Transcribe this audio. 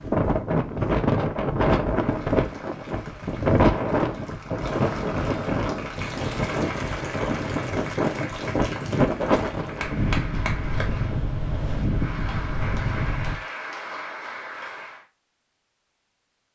(no speech)